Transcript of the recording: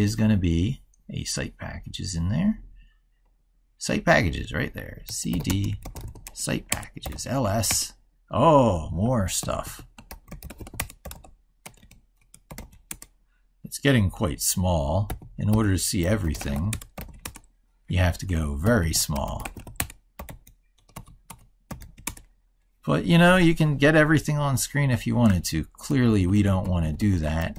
is going to be a site packages in there. Site packages right there. CD site packages ls. Oh, more stuff. It's getting quite small. In order to see everything, you have to go very small. But you know, you can get everything on screen if you wanted to. Clearly we don't want to do that.